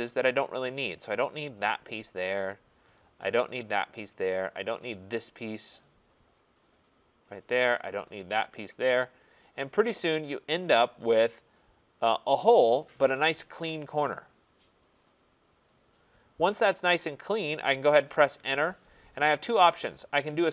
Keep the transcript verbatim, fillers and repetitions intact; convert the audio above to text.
that I don't really need. So I don't need that piece there. I don't need that piece there. I don't need this piece right there. I don't need that piece there. And pretty soon you end up with uh, a hole, but a nice clean corner. Once that's nice and clean, I can go ahead and press enter. And I have two options. I can do a